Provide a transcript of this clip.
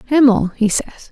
Himmel, he says.